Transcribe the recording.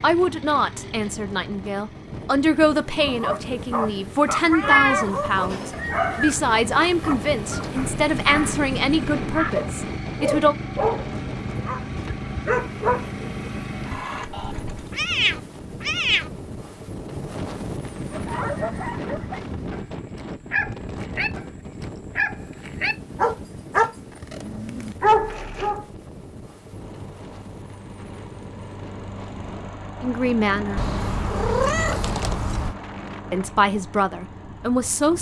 "I would not," answered Nightingale, "undergo the pain of taking leave for 10,000 pounds. Besides, I am convinced, instead of answering any good purpose, it would angry manner by his brother, and was so